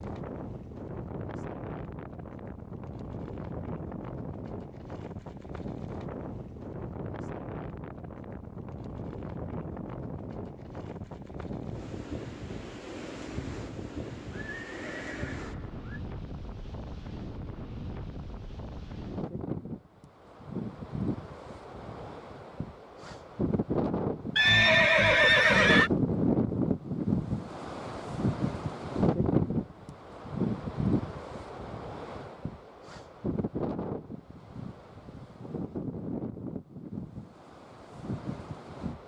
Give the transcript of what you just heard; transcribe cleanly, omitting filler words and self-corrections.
(no speech)